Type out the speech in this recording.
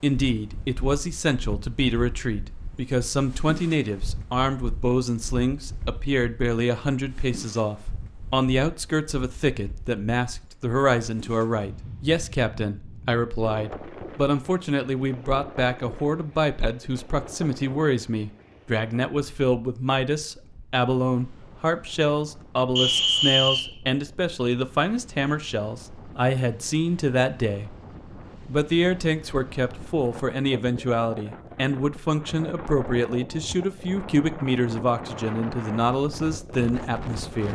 Indeed, it was essential to beat a retreat, because some 20 natives, armed with bows and slings, appeared barely 100 paces off, on the outskirts of a thicket that masked the horizon to our right. "Yes, Captain," I replied, "but unfortunately we brought back a horde of bipeds whose proximity worries me." Dragnet was filled with Midas, abalone, harp shells, obelisk snails, and especially the finest hammer shells I had seen to that day. But the air tanks were kept full for any eventuality, and would function appropriately to shoot a few cubic meters of oxygen into the Nautilus's thin atmosphere.